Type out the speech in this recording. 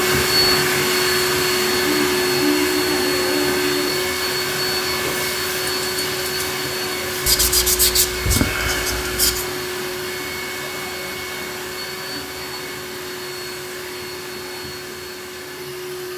(no speech)